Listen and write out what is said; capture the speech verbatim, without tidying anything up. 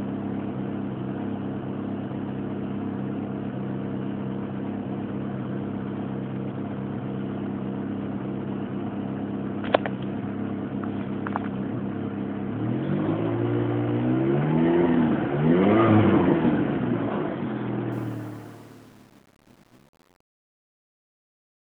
(no speech)